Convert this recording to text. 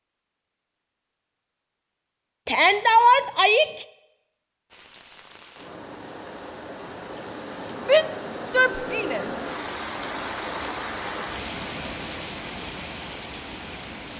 $10 each? Mr. Penis!